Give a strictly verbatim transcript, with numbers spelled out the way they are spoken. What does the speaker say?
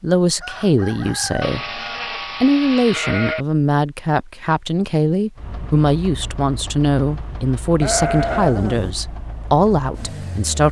Lois Cayley, you say? Any relation of a madcap Captain Cayley, whom I used once to know in the forty-second Highlanders, all out and start